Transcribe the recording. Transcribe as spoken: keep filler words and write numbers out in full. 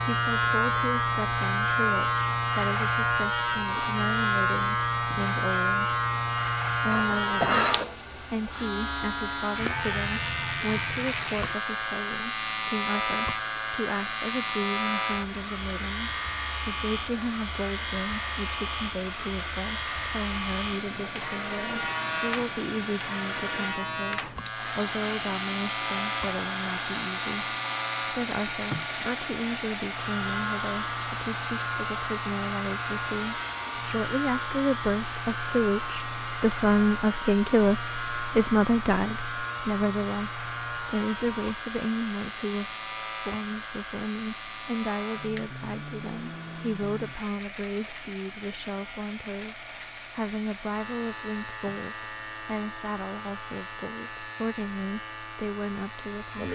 People told his stepson, Philip, that it was his destiny to marry a maiden named Owen, and he, as his father's student, went to the court of his cousin, King Arthur, to ask of a deed in the hand of the maiden. He gave to him a gold ring, which he conveyed to his wife, telling her neither visit the world. It will be easy for me to accomplish this, although thou mayest think that it will not be easy. Said Arthur, not too easily to remain hither, but to seek for the prisoner that is with thee. Shortly after the birth of Filuch, the son of King Kilyth, his mother died. Nevertheless, there is a race of animals who were formed before me, and I will be a guide to them. He rode upon a brave steed with shell-formed hooves, having a bridle of linked gold, and a saddle also of gold. Accordingly, they went up to the castle.